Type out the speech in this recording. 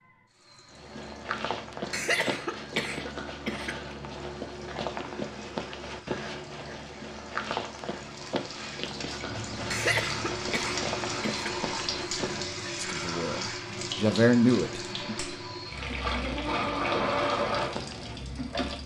Javert knew it.